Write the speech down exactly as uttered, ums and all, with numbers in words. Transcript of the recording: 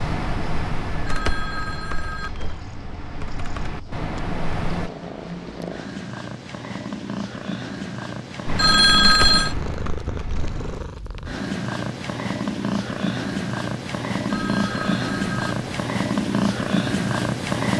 (no speech)